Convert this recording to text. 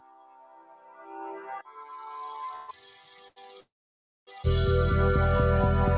(no speech)